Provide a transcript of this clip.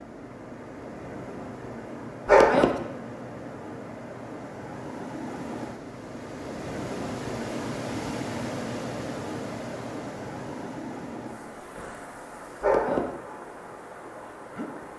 (no speech)